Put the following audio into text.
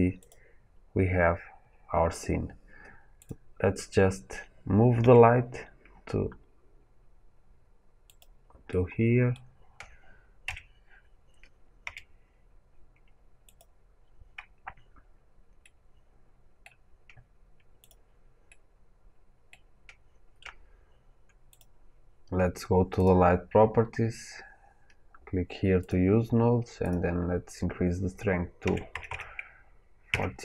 we have our scene. Let's just move the light to here. Let's go to the light properties, click here to use nodes, and then let's increase the strength to 40.